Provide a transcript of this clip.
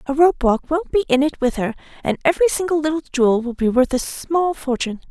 A rope walk won't be in it with her, and every single little jewel will be worth a small fortune.